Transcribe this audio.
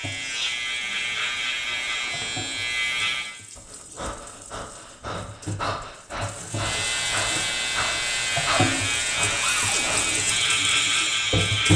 (no speech)